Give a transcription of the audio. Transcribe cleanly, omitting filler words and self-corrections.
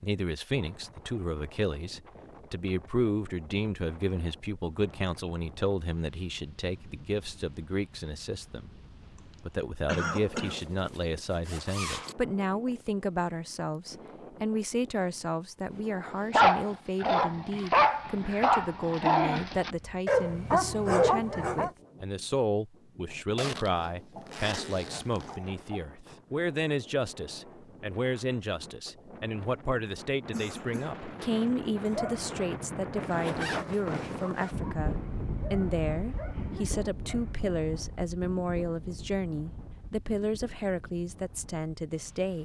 Neither is Phoenix, the tutor of Achilles, to be approved or deemed to have given his pupil good counsel when he told him that he should take the gifts of the Greeks and assist them, but that without a gift he should not lay aside his anger. But now we think about ourselves, and we say to ourselves that we are harsh and ill-favored indeed, compared to the golden maid that the Titan is so enchanted with. And the soul, with shrilling cry, passed like smoke beneath the earth. Where then is justice? And where's injustice? And in what part of the state did they spring up? Came even to the straits that divided Europe from Africa, and there he set up 2 pillars as a memorial of his journey, the pillars of Heracles that stand to this day.